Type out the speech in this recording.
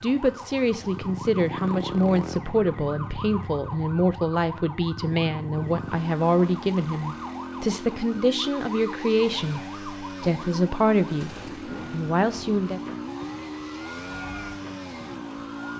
Do but seriously consider how much more insupportable and painful an immortal life would be to man than what I have already given him. 'Tis the condition of your creation. Death is a part of you, and whilst you endeavour